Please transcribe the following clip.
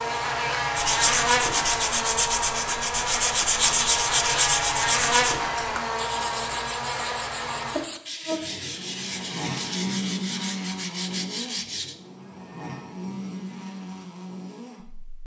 (no speech)